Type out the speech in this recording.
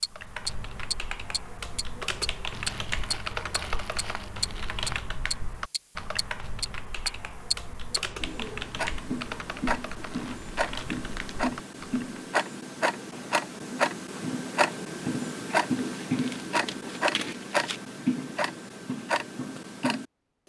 (no speech)